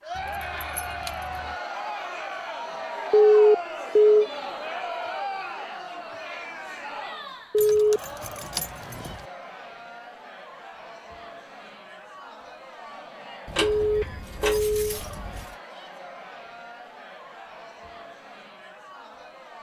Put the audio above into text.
(no speech)